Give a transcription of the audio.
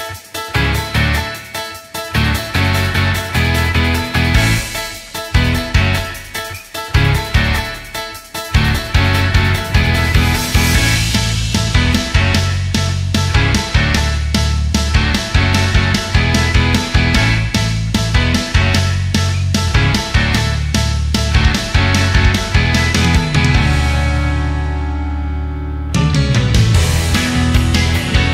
(no speech)